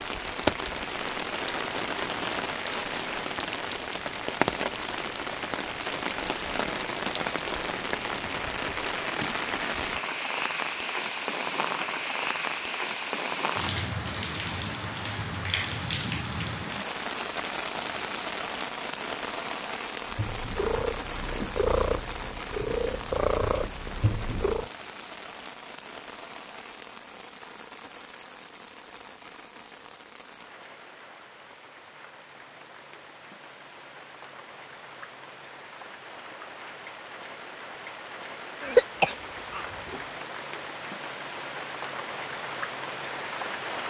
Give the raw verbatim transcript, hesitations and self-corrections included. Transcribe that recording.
(no speech)